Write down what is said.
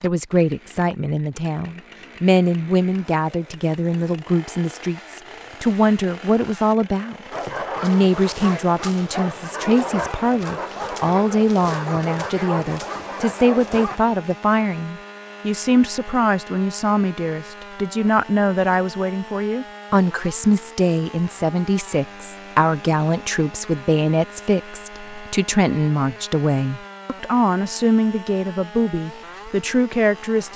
There was great excitement in the town. Men and women gathered together in little groups in the streets to wonder what it was all about, and neighbors came dropping into Mrs. Tracy's parlor all day long, one after the other, to say what they thought of the firing. "You seemed surprised when you saw me, dearest. Did you not know that I was waiting for you?" On Christmas Day in '76, our gallant troops with bayonets fixed to Trenton marched away. Looked on, assuming the gait of a booby, the true characteristic